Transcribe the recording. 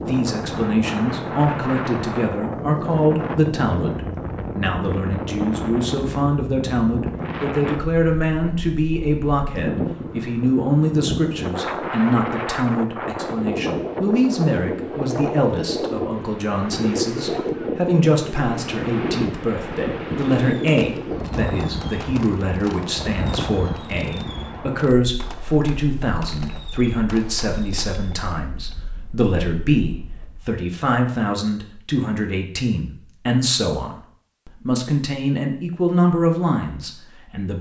These explanations, all collected together, are called the Talmud. Now the learned Jews grew so fond of their Talmud that they declared a man to be a blockhead if he knew only the Scriptures and not the Talmud explanation. Louise Merrick was the eldest of Uncle John's nieces, having just passed her 18th birthday. The letter A, that is, the Hebrew letter which stands for A, occurs 42,377 times, the letter B 35,218, and so on, must contain an equal number of lines, and the